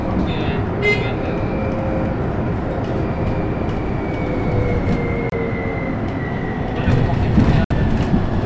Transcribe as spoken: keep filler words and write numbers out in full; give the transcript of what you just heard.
(no speech)